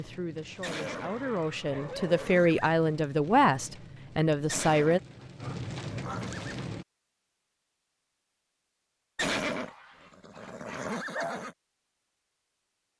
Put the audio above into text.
through the shoreless outer ocean to the fairy island of the west and of the siren.